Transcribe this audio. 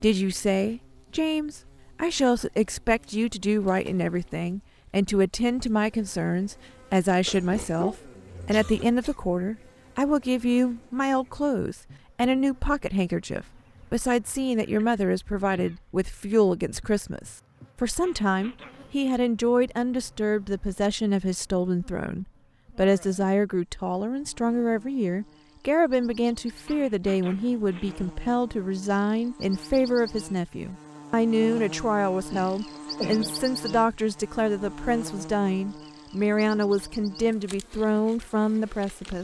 Did you say, James, I shall expect you to do right in everything, and to attend to my concerns, as I should myself, and at the end of the quarter, I will give you my old clothes, and a new pocket handkerchief, besides seeing that your mother is provided with fuel against Christmas. For some time, he had enjoyed undisturbed the possession of his stolen throne, but as Desire grew taller and stronger every year, Garabin began to fear the day when he would be compelled to resign in favor of his nephew. By noon, a trial was held, and since the doctors declared that the prince was dying, Mariana was condemned to be thrown from the precipice.